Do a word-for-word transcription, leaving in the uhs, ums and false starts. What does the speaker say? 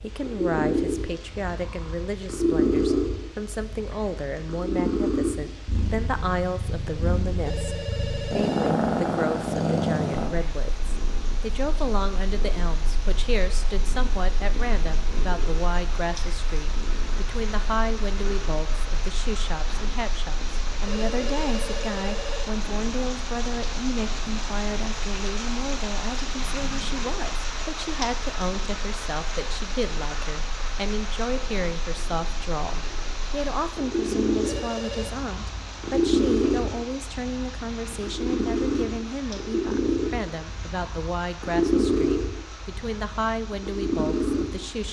he can derive his patriotic and religious splendors from something older and more magnificent than the Isles of the Romanesque, namely the groves of the giant redwoods. They drove along under the elms, which here stood somewhat at random about the wide grassy street, between the high windowy bulks of the shoe shops and hat shops. "And the other day," said Guy, "when Thorndale's brother Enoch inquired after Lady Morville, I had to consider who she was." But she had to own to herself that she did like her, and enjoyed hearing her soft drawl. He had often presumed as far with his aunt, but she, though always turning the conversation, had never given him a rebuff. Random about the wide grassy street, between the high windowy bulks of the shoe